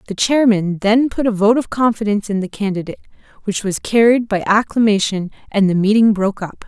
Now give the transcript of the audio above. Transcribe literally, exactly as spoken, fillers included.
The chairman then put a vote of confidence in the candidate, which was carried by acclamation, and the meeting broke up.